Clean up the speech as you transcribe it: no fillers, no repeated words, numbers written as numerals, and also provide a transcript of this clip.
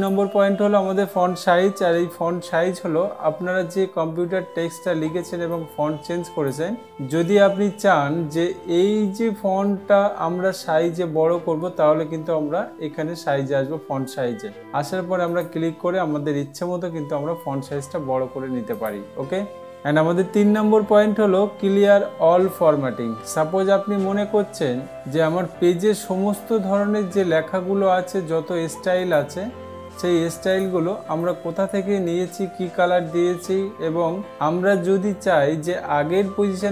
নম্বর point হলো আমাদের font size. আর এই ফন্ট সাইজ হলো আপনারা যে কম্পিউটার টেক্সটটা লিখেছেন এবং ফন্ট চেঞ্জ করেছেন, যদি আপনি চান যে এই যে ফন্টটা আমরা সাইজে বড় করব, তাহলে কিন্তু আমরা এখানে সাইজে আসবো, ফন্ট সাইজে আসার পরে আমরা ক্লিক করে আমাদের ইচ্ছে মতো কিন্তু আমরা ফন্ট সাইজটা বড় করে নিতে পারি। ওকে, অ্যান্ড আমাদের 3 নম্বর পয়েন্ট হলো ক্লিয়ার অল ফরম্যাটিং। সাপোজ আপনি মনে করছেন যে আমার পেজে সমস্ত ধরনের যে লেখাগুলো আছে, যত স্টাইল আছে, সেই স্টাইলগুলো আমরা কোথা থেকে নিয়েছি, কি কালার দিয়েছি, এবং আমরা যদি চাই যে আগের পজিশন